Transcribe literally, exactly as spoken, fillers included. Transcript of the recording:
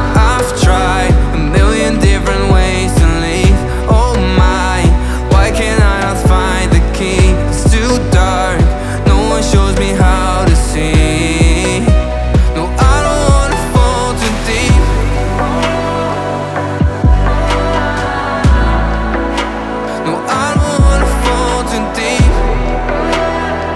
I've tried a million different ways to leave. Oh my, why can I not find the key? It's too dark, no one shows me how to see. No, I don't wanna fall too deep. No, I don't wanna fall too deep.